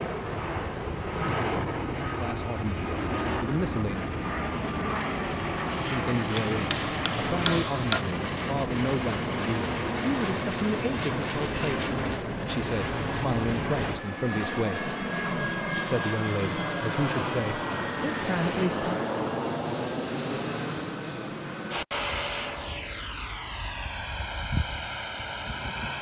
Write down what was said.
Class automobile with a miscellany. Things therein. A family automobile with father no doubt of the We were discussing the age of this old place, she said, smiling in the frankest and friendliest way. Said the young lady, as who should say, this time at least.